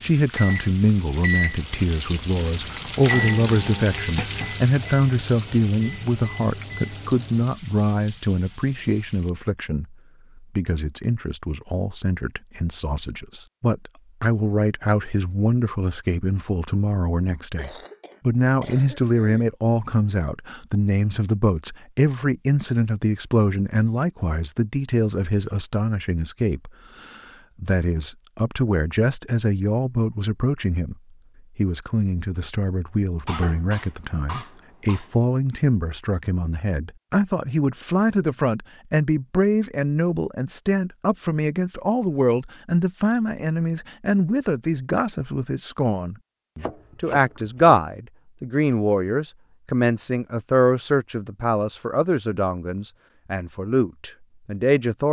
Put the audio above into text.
She had come to mingle romantic tears with Laura's over the lover's defection, and had found herself dealing with a heart that could not rise to an appreciation of affliction, because its interest was all centered in sausages. But I will write out his wonderful escape in full tomorrow or next day. But now, in his delirium, it all comes out, the names of the boats, every incident of the explosion, and likewise the details of his astonishing escape. That is, up to where, just as a yawl boat was approaching him, he was clinging to the starboard wheel of the burning wreck at the time, a falling timber struck him on the head. I thought he would fly to the front, and be brave and noble, and stand up for me against all the world, and defy my enemies, and wither these gossips with his scorn. To act as guide, the green warriors, commencing a thorough search of the palace for other Zodongans, and for loot, and Dejah